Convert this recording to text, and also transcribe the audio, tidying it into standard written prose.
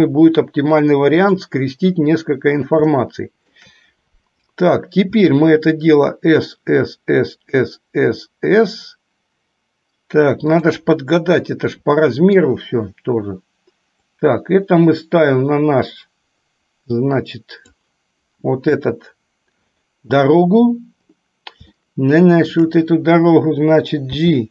будет оптимальный вариант скрестить несколько информаций. Так, теперь мы это дело S. Так, надо ж подгадать, это ж по размеру все тоже. Так, это мы ставим на наш, значит, вот этот дорогу. На нашу вот эту дорогу, значит, G.